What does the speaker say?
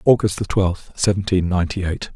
August the 12th, 1798.